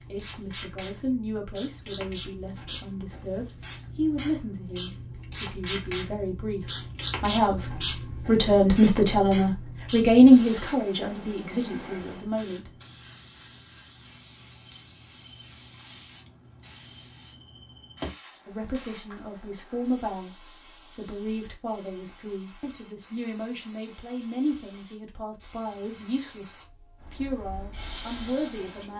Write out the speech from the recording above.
If Mr. Gollison knew a place where they would be left undisturbed, he would listen to him, if he would be very brief. "I have," returned Mr. Challoner, regaining his courage under the exigencies of the moment. A repetition of his former bow, the bereaved father withdrew. Out of this new emotion made plain many things he had passed by as useless, puerile, unworthy of a man